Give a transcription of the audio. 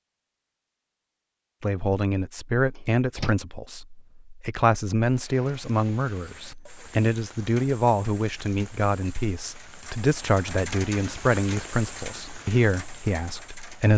Slaveholding in its spirit and its principles. It classes men stealers among murderers, and it is the duty of all who wish to meet God in peace to discharge that duty in spreading these principles. Here, he asked, and